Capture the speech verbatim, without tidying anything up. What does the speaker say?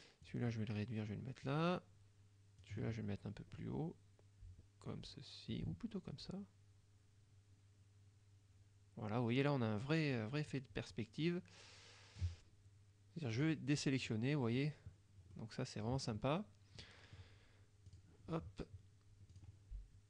Celui-là, je vais le réduire, je vais le mettre là. Celui-là, je vais le mettre un peu plus haut, comme ceci, ou plutôt comme ça. Voilà, vous voyez là, on a un vrai, un vrai effet de perspective. C'est-à-dire, je vais désélectionner, vous voyez. Donc ça, c'est vraiment sympa. Hop.